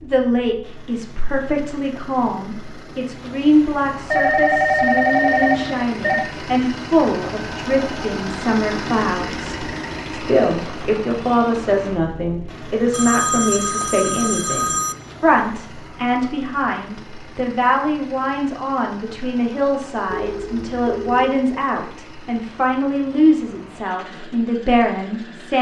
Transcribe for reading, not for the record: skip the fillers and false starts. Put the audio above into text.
The lake is perfectly calm, its green-black surface smooth and shiny, and full of drifting summer clouds. Still, if your father says nothing, it is not for me to say anything. Front and behind, the valley winds on between the hillsides until it widens out and finally loses itself in the barren,